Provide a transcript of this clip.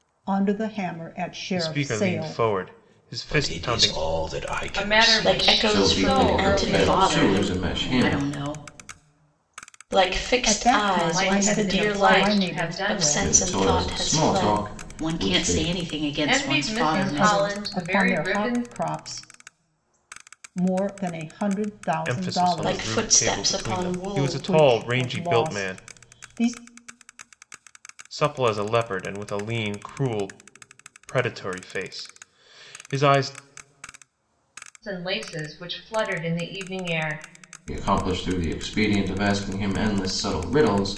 Onto the hammer at Sheriff Sale. The speaker leaned forward, his fist pounding. It is all that I can say. Like echoes from an Anthony father. I don't know. Like fixed eyes, once the dear light of sense and thought has fled. One can't say anything against one's father upon their hard crops. More than $100,000. Like footsteps upon wool. He was a tall, rangy-built man. Supple as a leopard and with a lean, cruel, predatory face. His eyes and laces which fluttered in the evening air. He accomplished through the expedient of asking him endless subtle riddles